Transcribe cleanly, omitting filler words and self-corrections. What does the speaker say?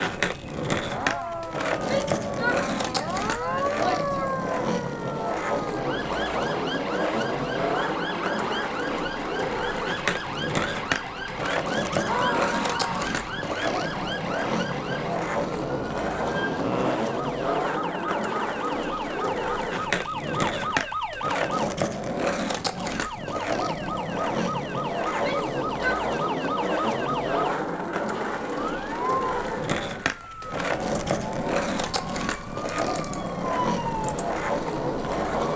(no speech)